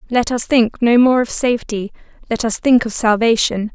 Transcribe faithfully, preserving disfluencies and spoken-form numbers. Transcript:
Let us think no more of safety, let us think of salvation.